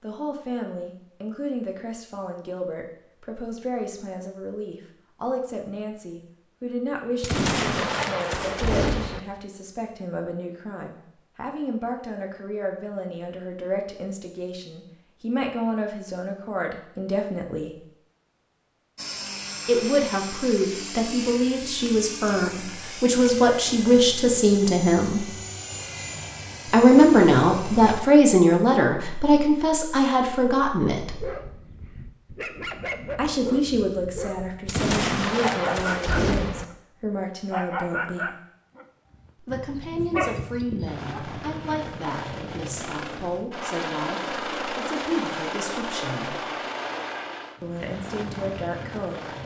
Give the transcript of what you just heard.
The whole family, including the crestfallen Gilbert, proposed various plans of relief, all except Nancy, who did not wish to accuse Mrs. Morris for fear she should have to suspect him of a new crime. Having embarked on a career of villainy under her direct instigation, he might go on of his own accord indefinitely. It would have proved that he believed she was firm, which was what she wished to seem to him. I remember now that phrase in your letter, but I confess I had forgotten it. I should think she would look sad after 17 years with only friends, remarked Nora bluntly. The companions of free men. I like that, Miss Stackpole, said Ralph. It's a beautiful description. And stained to a dark color,